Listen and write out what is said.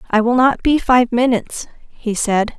"I will not be 5 minutes," he said.